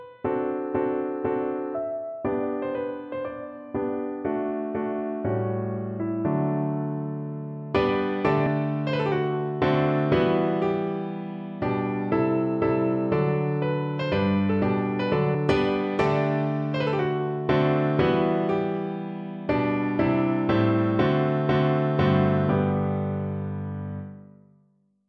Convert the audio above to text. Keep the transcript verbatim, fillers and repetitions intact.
(no speech)